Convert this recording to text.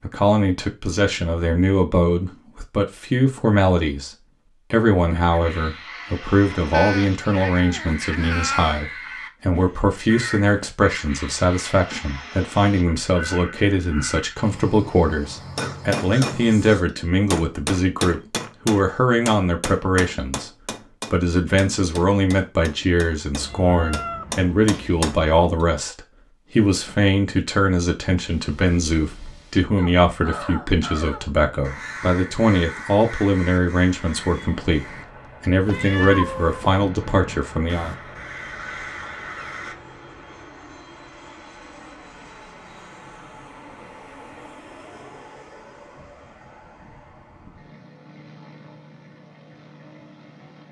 The colony took possession of their new abode with but few formalities. Everyone, however, approved of all the internal arrangements of Nina's hive, and were profuse in their expressions of satisfaction at finding themselves located in such comfortable quarters. At length he endeavored to mingle with the busy group, who were hurrying on their preparations, but his advances were only met by jeers and scorn, and ridiculed by all the rest. He was fain to turn his attention to Ben Zoof, to whom he offered a few pinches of tobacco. By the 20th, all preliminary arrangements were complete, and everything ready for a final departure from the isle.